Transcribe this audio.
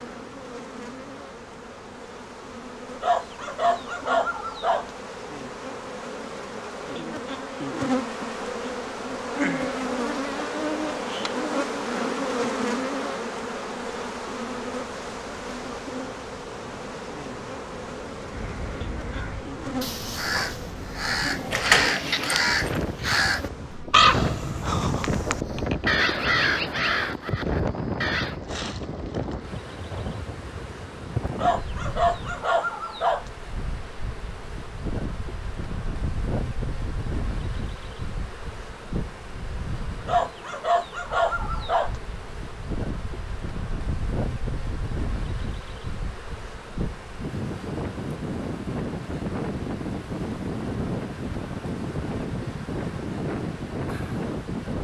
(no speech)